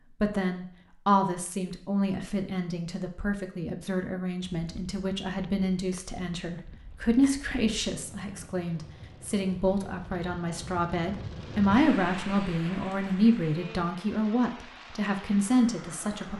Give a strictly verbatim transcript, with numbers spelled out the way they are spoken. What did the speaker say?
But then, all this seemed only a fit ending to the perfectly absurd arrangement into which I had been induced to enter. "Goodness gracious!" I exclaimed, sitting bolt upright on my straw bed. "Am I a rational being or an inebriated donkey or what, to have consented to such a